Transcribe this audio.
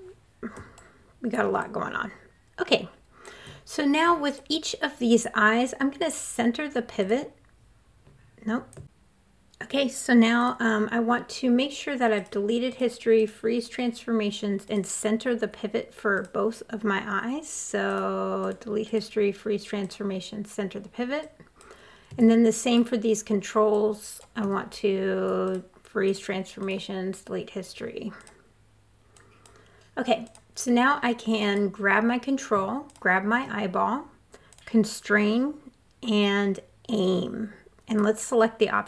we got a lot going on. Okay, so now with each of these eyes, I'm going to center the pivot. Nope. Okay, so now I want to make sure that I've deleted history, freeze transformations, and center the pivot for both of my eyes. So delete history, freeze transformation, center the pivot. And then the same for these controls. I want to freeze transformations, delete history. Okay, so now I can grab my control, grab my eyeball, constrain, and aim. And let's select the option